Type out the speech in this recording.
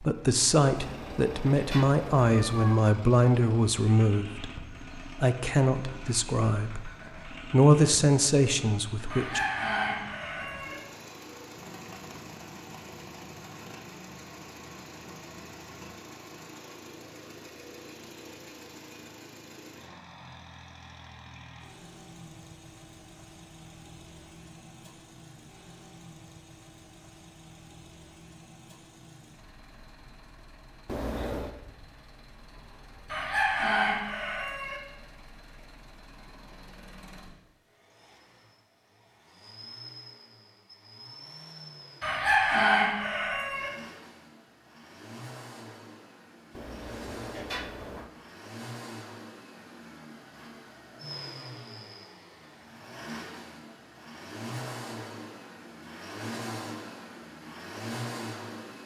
But the sight that met my eyes when my blinder was removed, I cannot describe, nor the sensations with which